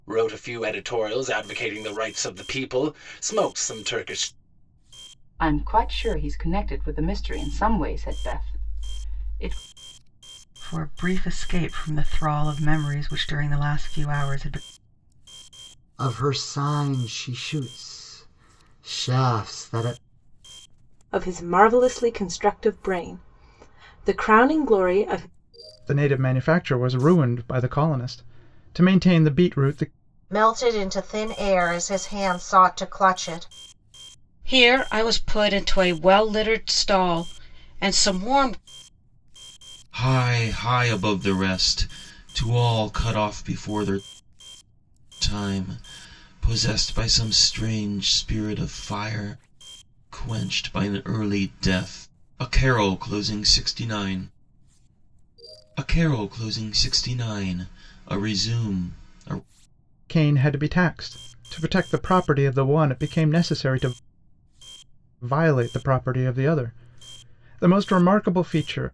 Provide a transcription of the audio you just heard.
wrote a few editorials advocating the rights of the people, smoked some Turkish... I'm quite sure he's connected with the mystery in some way, said Beth. For a brief escape from the thrall of memories which during the last few hours had been... Of her sign she shoots shafts that... Of his marvelously constructive brain. The crowning glory of... The native manufacture was ruined by the colonist. To maintain the beetroot, melted into thin air as his hand sought to clutch it. Here I was put into a well-littered stall, and some warm... High, high above the rest, to all cut off before their time, possessed by some strange spirit of fire, quenched by an early death. A Carol closing 69. A Carol closing 69. A resume. Cain had to be taxed. To protect the property of the one, it became necessary to violate the property of the other. The most remarkable feature